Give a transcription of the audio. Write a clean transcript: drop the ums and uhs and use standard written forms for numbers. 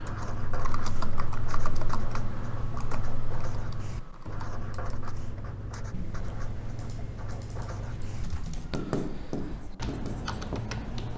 (no speech)